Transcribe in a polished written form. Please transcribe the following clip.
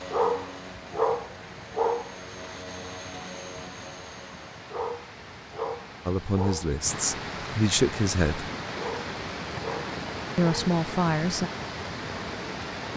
Upon his lists, he shook his head. There are small fires.